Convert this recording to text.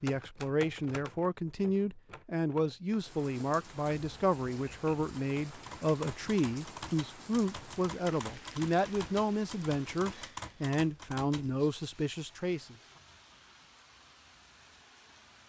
The exploration therefore continued, and was usefully marked by a discovery which Herbert made of a tree whose fruit was edible. He met with no misadventure, and found no suspicious traces.